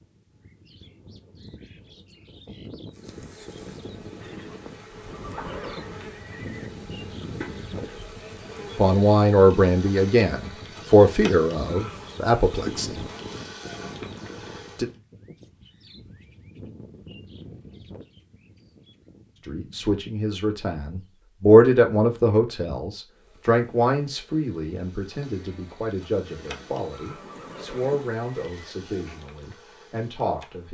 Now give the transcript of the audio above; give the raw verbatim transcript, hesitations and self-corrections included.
On wine or brandy again, for fear of apoplexy. Street, switching his rattan, boarded at one of the hotels, drank wines freely and pretended to be quite a judge of their quality, swore round oaths occasionally, and talked of